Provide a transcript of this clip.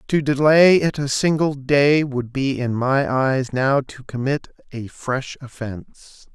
To delay it a single day would be, in my eyes, now to commit a fresh offense.